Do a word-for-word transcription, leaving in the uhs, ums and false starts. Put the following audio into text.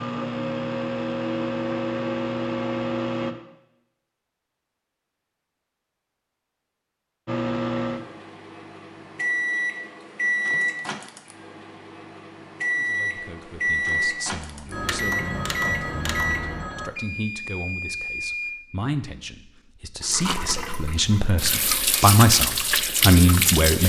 Extracting heat to go on with this case. My intention is to seek this explanation personally, by myself. I mean, where it may